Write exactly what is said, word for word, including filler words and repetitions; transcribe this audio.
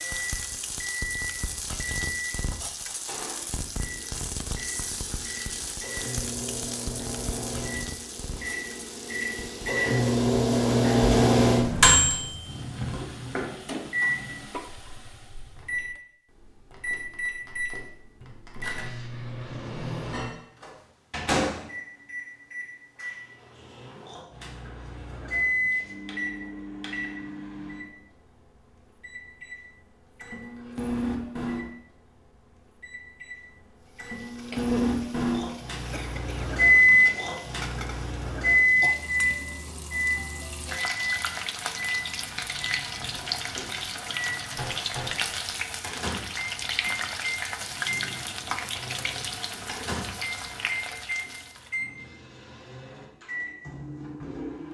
(no speech)